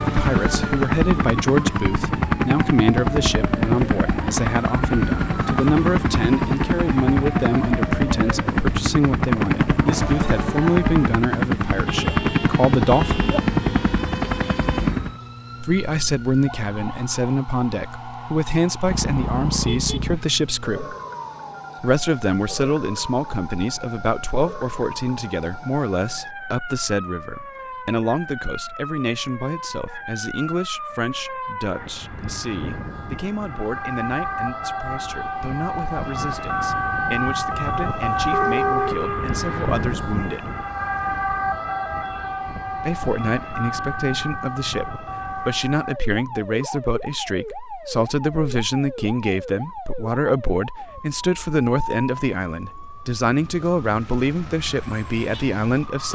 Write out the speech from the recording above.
The pirates, who were headed by George Booth, now commander of the ship, went on board, as they had often done, to the number of 10, and carried money with them under pretence of purchasing what they wanted. This Booth had formerly been gunner of a pirate ship, called the Dolphin. 3, I said, were in the cabin, and 7 upon deck, who with handspikes and the armed seas secured the ship's crew. The rest of them were settled in small companies of about 12 or 14 together, more or less, up the said river, and along the coast, every nation by itself, as the English, French, Dutch, see. They came on board in the night and surprised her, though not without resistance, in which the captain and chief mate were killed, and several others wounded. A fortnight in expectation of the ship, but she not appearing, they raised their boat a streak, salted the provision the king gave them, put water aboard, and stood for the north end of the island, designing to go around, believing their ship might be at the island of